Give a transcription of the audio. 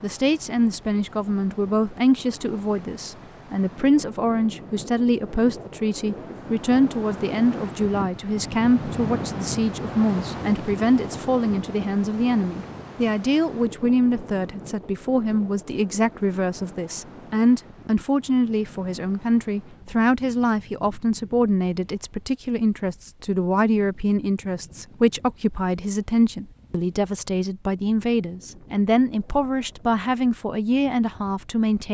The States and the Spanish government were both anxious to avoid this, and the Prince of Orange, who steadily opposed the treaty, returned towards the end of July to his camp to watch the siege of Mons and prevent its falling into the hands of the enemy. The ideal which William III had set before him was the exact reverse of this, and, unfortunately for his own country, throughout his life he often subordinated its particular interests to the wider European interests which occupied his attention. Devastated by the invaders, and then impoverished by having for a year and a half to maintain